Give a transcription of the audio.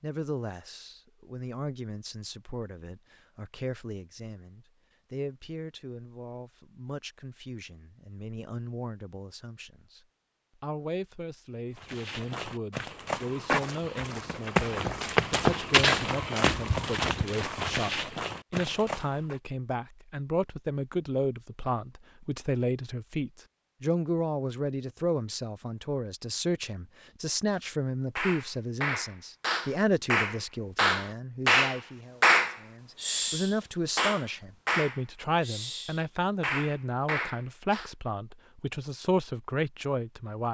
Nevertheless, when the arguments in support of it are carefully examined, they appear to involve much confusion and many unwarrantable assumptions. Our way first lay through a dense wood, where we saw no end of small birds, but such game did not now transport us to wasted shot. In a short time they came back, and brought with them a good load of the plant, which they laid at her feet. Joam Garral was ready to throw himself on Torres, to search him, to snatch from him the proofs of his innocence. The attitude of this guilty man, whose life he held in his hands, was enough to astonish him. He made me to try them, and I found that we had now a kind of flax plant, which was a source of great joy to my wife.